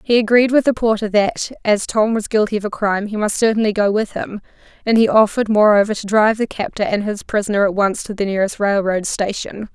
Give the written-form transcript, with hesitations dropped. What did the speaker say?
He agreed with the porter that, as Tom was guilty of a crime, he must certainly go with him, and he offered moreover to drive the captor and his prisoner at once to the nearest railroad station.